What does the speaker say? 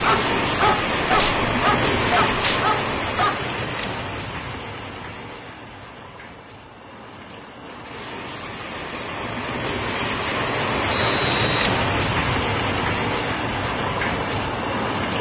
(no speech)